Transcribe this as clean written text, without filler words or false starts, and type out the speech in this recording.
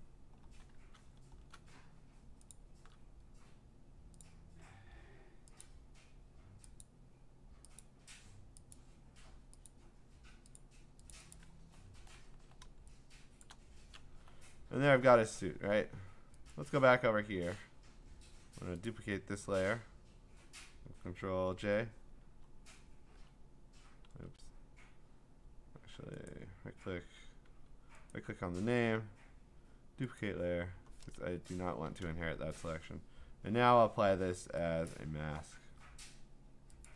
And there I've got a suit, right? Let's go back over here. I'm going to duplicate this layer. Control J. Oops. Actually, right click on the name, duplicate layer, because I do not want to inherit that selection. And now I'll apply this as a mask.